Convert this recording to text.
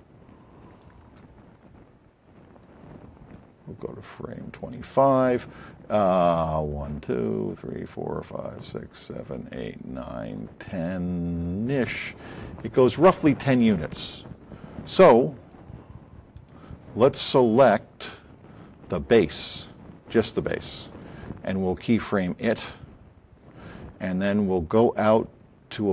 We'll go to frame 25. 1, 2, 3, 4, 5, 6, 7, 8, 9, 10-ish. It goes roughly 10 units. So let's select the base, just the base, and we'll keyframe it. And then we'll go out